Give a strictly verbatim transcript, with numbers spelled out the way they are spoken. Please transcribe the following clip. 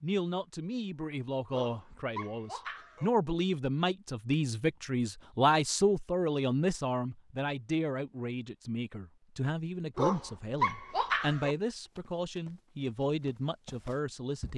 Kneel not to me, brave Lochaw, cried Wallace, nor believe the might of these victories lies so thoroughly on this arm that I dare outrage its maker, to have even a glimpse of Helen. And by this precaution he avoided much of her solicitation.